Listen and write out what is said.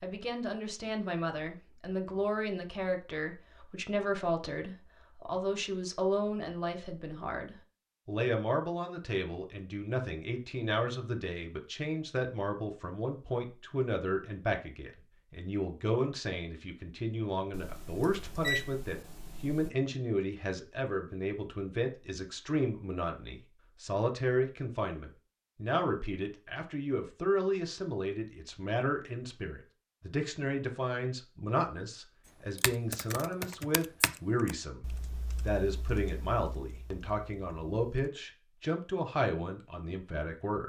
I began to understand my mother, and the glory in the character which never faltered, although she was alone and life had been hard. Lay a marble on the table and do nothing 18 hours of the day but change that marble from one point to another and back again, and you will go insane if you continue long enough. The worst punishment that human ingenuity has ever been able to invent is extreme monotony, solitary confinement. Now repeat it after you have thoroughly assimilated its matter and spirit. The dictionary defines monotonous as being synonymous with wearisome. That is putting it mildly. In talking on a low pitch, jump to a high one on the emphatic word.